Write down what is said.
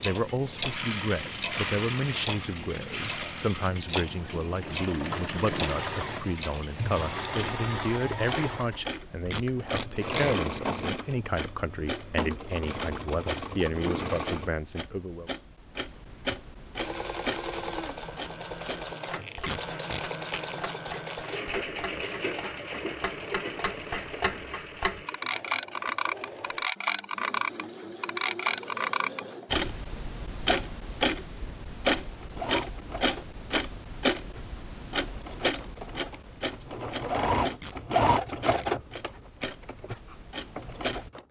They were all supposed to be grey, but there were many shades of grey, sometimes verging to a light blue with butternut as the predominant color. They had endured every hardship, and they knew how to take care of themselves in any kind of country and in any kind of weather. The enemy was about to advance in overwhelming.